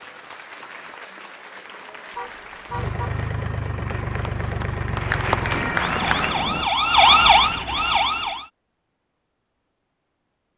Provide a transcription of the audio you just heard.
(no speech)